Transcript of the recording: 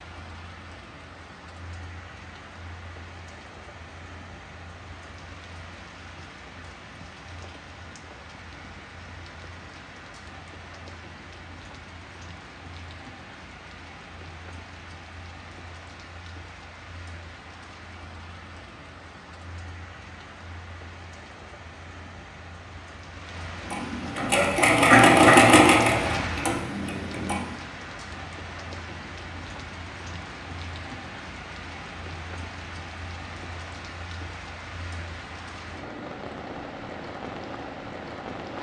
(no speech)